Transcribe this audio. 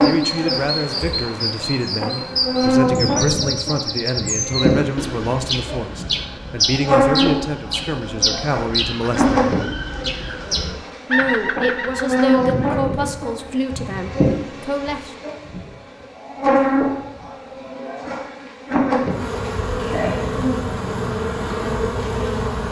We treated rather as victors than defeated men, presenting a bristling front to the enemy until their regiments were lost in the forest, and beating off every attempt of skirmishers or cavalry to molest them. No, it was as though the corpuscles flew to them, coalesced.